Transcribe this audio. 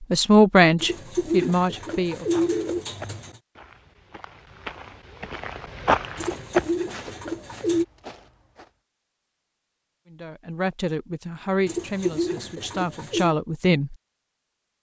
A small branch, it might be of help. Window and rapped at it with a hurried tremulousness which startled Charlotte within.